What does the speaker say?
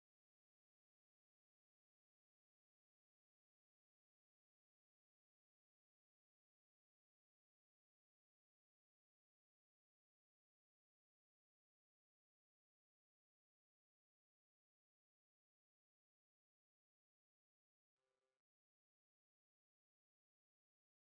(no speech)